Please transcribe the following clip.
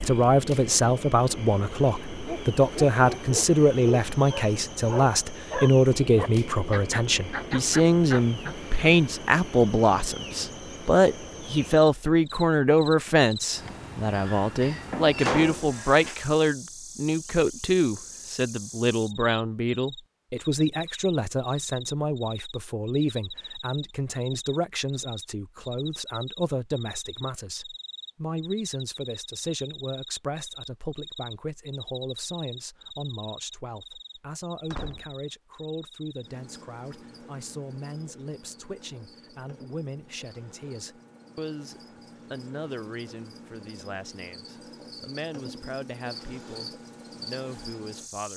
It arrived of itself about 1 o'clock. The doctor had considerately left my case till last, in order to give me proper attention. He sings and paints apple blossoms, but he fell 3-cornered over a fence. That I vaulted. Like a beautiful bright-colored new coat too, said the little brown beetle. It was the extra letter I sent to my wife before leaving, and contains directions as to clothes and other domestic matters. My reasons for this decision were expressed at a public banquet in the Hall of Science on March 12th. As our open carriage crawled through the dense crowd, I saw men's lips twitching and women shedding tears. There was another reason for these last names. A man was proud to have people know who his father